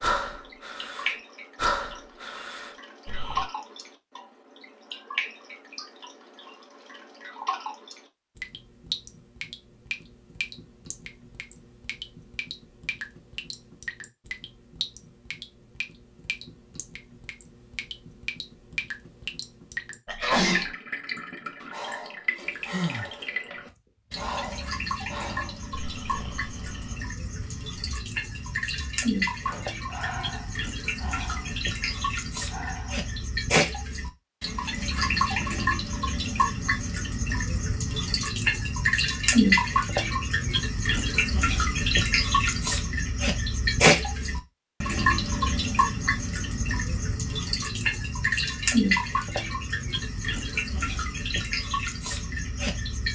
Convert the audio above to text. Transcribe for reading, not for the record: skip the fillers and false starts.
(no speech)